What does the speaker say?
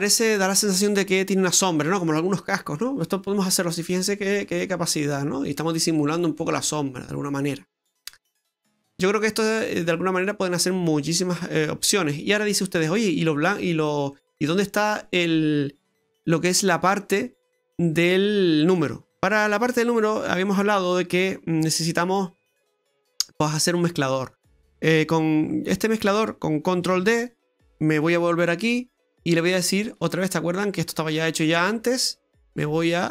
parece dar la sensación de que tiene una sombra, ¿no? Como en algunos cascos, ¿no? Esto podemos hacerlo así, fíjense qué capacidad, ¿no? Y estamos disimulando un poco la sombra, de alguna manera. Yo creo que esto de alguna manera pueden hacer muchísimas opciones. Y ahora dice ustedes, oye, ¿y dónde está lo que es la parte del número? Para la parte del número habíamos hablado de que necesitamos pues, hacer un mezclador. Con este mezclador, con control D, me voy a volver aquí y le voy a decir otra vez, ¿te acuerdan que esto estaba ya hecho ya antes? Me voy a